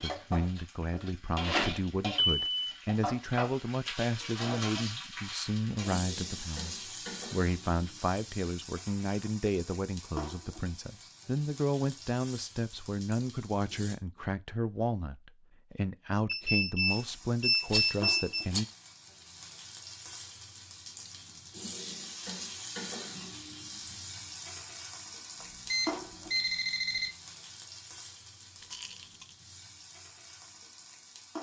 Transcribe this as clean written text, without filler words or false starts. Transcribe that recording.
The Twin gladly promised to do what he could, and as he travelled much faster than the maiden, he soon arrived at the palace, where he found 5 tailors working night and day at the wedding clothes of the Princess. Then the girl went down the steps where none could watch her, and cracked her walnut, and out came the most splendid court dress that any